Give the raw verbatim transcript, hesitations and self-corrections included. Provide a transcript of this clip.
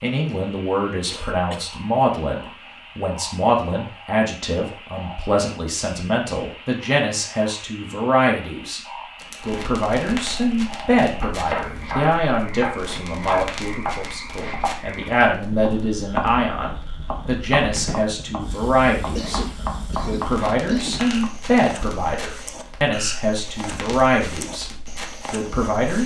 In England, the word is pronounced maudlin, whence maudlin, adjective, unpleasantly sentimental. The genus has two varieties, good providers and bad providers. The ion differs from the molecule, the corpuscle, and the atom in that it is an ion. The genus has two varieties, good providers and bad providers. The genus has two varieties, good providers